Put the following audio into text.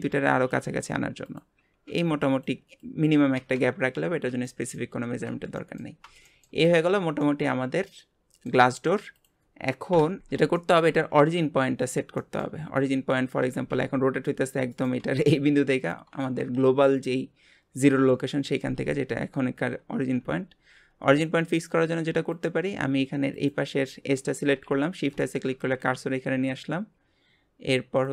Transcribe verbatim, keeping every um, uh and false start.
দুইটারে আরও কাছাকাছি আনার জন্য এই মোটামুটি মিনিমাম একটা গ্যাপ রাখলে এটার জন্য স্পেসিফিক কোনো মেজারমেন্টের দরকার নেই। এই হয়ে গেল মোটামুটি আমাদের গ্লাস ডোর। এখন যেটা করতে হবে এটার অরিজিন পয়েন্টটা সেট করতে হবে। অরিজিন পয়েন্ট ফর এক্সাম্পল এখন রোটেট হইতেছে একদম এটার এই বিন্দু থেকে আমাদের গ্লোবাল যেই জিরো লোকেশন সেইখান থেকে, যেটা এখনকার origin point. Origin point fix করার জন্য যেটা করতে পারি, আমি এখানের এই পাশের এজটা সিলেক্ট করলাম, শিফট এসে ক্লিক করলে কার্সর এখানে নিয়ে আসলাম, এরপর